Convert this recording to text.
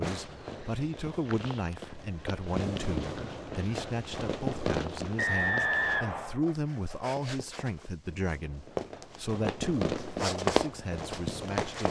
apples, but he took a wooden knife and cut one in two. Then he snatched up both halves in his hands and threw them with all his strength at the dragon, so that 2 out of the 6 heads were smashed in.